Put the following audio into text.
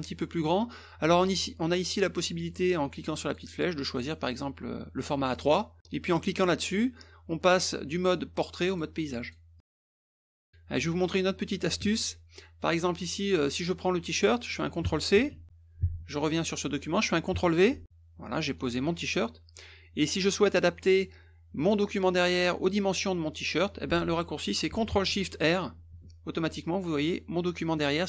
petit peu plus grand. Alors on a ici la possibilité, en cliquant sur la petite flèche, de choisir par exemple le format A3, et puis en cliquant là-dessus, on passe du mode portrait au mode paysage. Allez, je vais vous montrer une autre petite astuce. Par exemple ici, si je prends le t-shirt, je fais un CTRL-C, je reviens sur ce document, je fais un CTRL-V, voilà, j'ai posé mon t-shirt, et si je souhaite adapter mon document derrière aux dimensions de mon t-shirt, eh bien, le raccourci c'est CTRL-SHIFT-R, automatiquement vous voyez mon document derrière